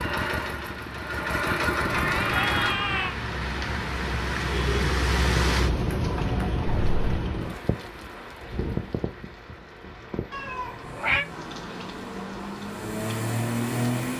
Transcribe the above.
(no speech)